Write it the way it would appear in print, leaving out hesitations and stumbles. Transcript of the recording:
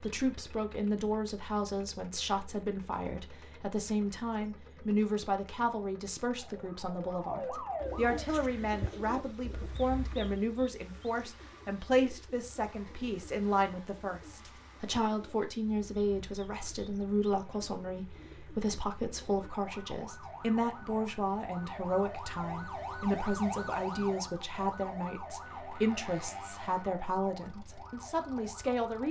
The troops broke in the doors of houses whence shots had been fired. At the same time, maneuvers by the cavalry dispersed the groups on the boulevard. The artillerymen rapidly performed their maneuvers in force and placed this second piece in line with the first. A child 14 years of age was arrested in the Rue de la Cossonnerie with his pockets full of cartridges. In that bourgeois and heroic time, in the presence of ideas which had their knights, interests had their paladins, and suddenly scale the